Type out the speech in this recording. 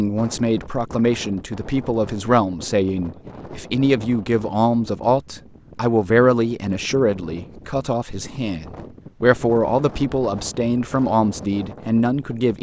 once made proclamation to the people of his realm, saying, "If any of you give alms of aught, I will verily and assuredly cut off his hand." Wherefore all the people abstained from almsdeed, and none could give